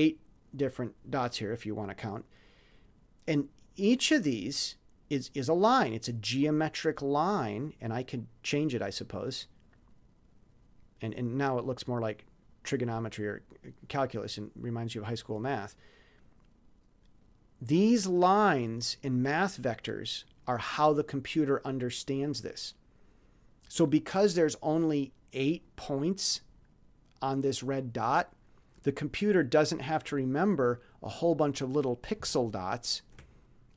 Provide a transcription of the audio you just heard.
8 different dots here if you want to count. And each of these is a line. It's a geometric line, and I can change it, I suppose. And now it looks more like trigonometry or calculus and reminds you of high school math. These lines in math vectors are how the computer understands this. So because there's only 8 points on this red dot, the computer doesn't have to remember a whole bunch of little pixel dots.